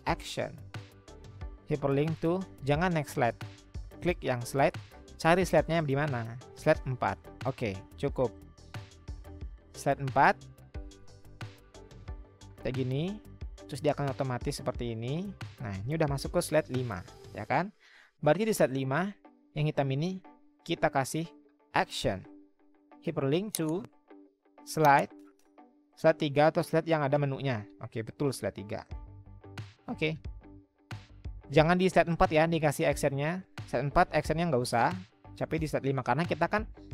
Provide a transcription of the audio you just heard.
action. Hyperlink to, jangan next slide. Klik yang slide, cari slide-nya di mana? Slide 4. Oke, cukup. Slide 4. Kayak gini. Terus dia akan otomatis seperti ini. Nah, ini udah masuk ke slide 5, ya kan? Berarti di slide 5 yang hitam ini kita kasih action. Hyperlink to slide 3 atau slide yang ada menunya. Oke, betul slide 3. Oke. Jangan di slide 4 ya dikasih actionnya. Slide 4 actionnya nggak usah. Tapi di slide 5 karena kita kan